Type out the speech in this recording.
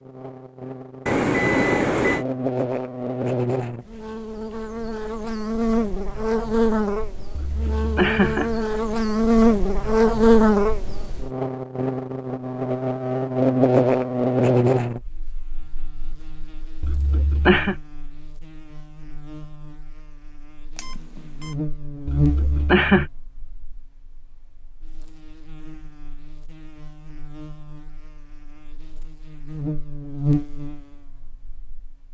(no speech)